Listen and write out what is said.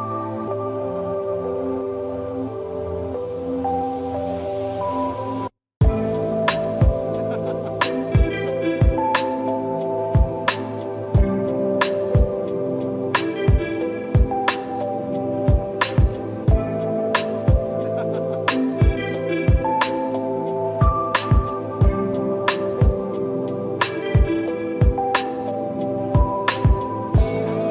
(no speech)